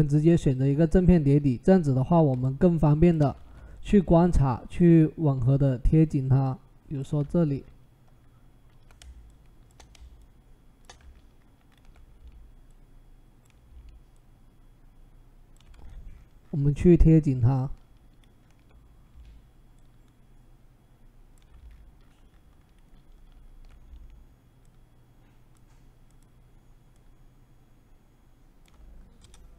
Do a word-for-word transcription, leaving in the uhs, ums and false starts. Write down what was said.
直接选择一个正片叠底，这样子的话我们更方便的去观察，去吻合的贴紧它。比如说这里，我们去贴紧它。